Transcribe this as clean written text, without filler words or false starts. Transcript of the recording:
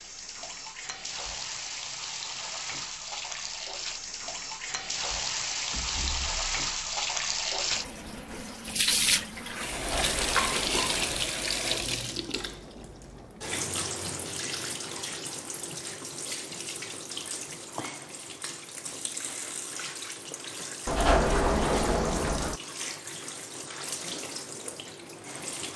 (no speech)